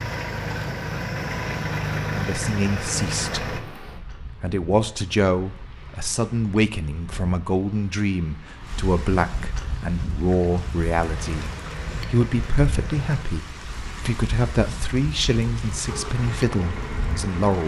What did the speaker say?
And the singing ceased, and it was to Joe a sudden wakening from a golden dream to a black and raw reality. He would be perfectly happy if he could have that 3 shillings and 6 fiddle and some laurel